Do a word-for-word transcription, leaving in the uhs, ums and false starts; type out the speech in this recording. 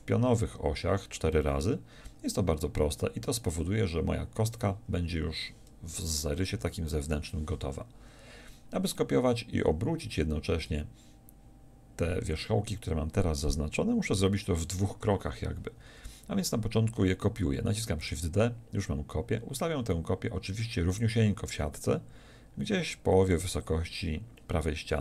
pionowych osiach cztery razy. Jest to bardzo proste i to spowoduje, że moja kostka będzie już w zarysie takim zewnętrznym gotowa. Aby skopiować i obrócić jednocześnie te wierzchołki, które mam teraz zaznaczone, muszę zrobić to w dwóch krokach jakby. A więc na początku je kopiuję. Naciskam Shift D, już mam kopię. Ustawiam tę kopię oczywiście równiusieńko w siatce, gdzieś w połowie wysokości prawej ściany.